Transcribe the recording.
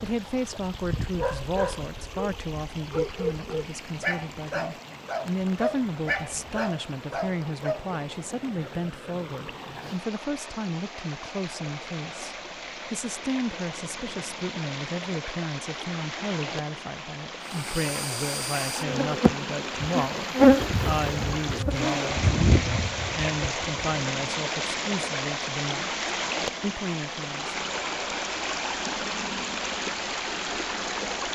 It had faced awkward truths of all sorts far too often to be permanently disconcerted by them. In the ungovernable astonishment of hearing his reply, she suddenly bent forward, and for the first time looked him close in the face. He sustained her suspicious scrutiny with every appearance of feeling highly gratified by it. Pray observe, I say nothing about tomorrow. I leave tomorrow to you, and confine myself exclusively to the night. Between your things.